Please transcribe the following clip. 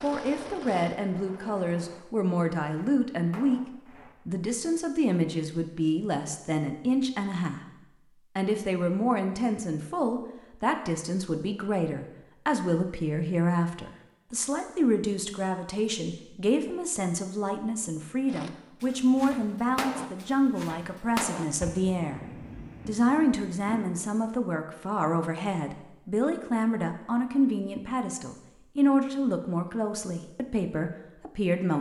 For if the red and blue colors were more dilute and weak, the distance of the images would be less than 1.5 inches. And if they were more intense and full, that distance would be greater, as will appear hereafter. The slightly reduced gravitation gave them a sense of lightness and freedom, which more than balanced the jungle-like oppressiveness of the air. Desiring to examine some of the work far overhead, Billy clambered up on a convenient pedestal in order to look more closely. The paper appeared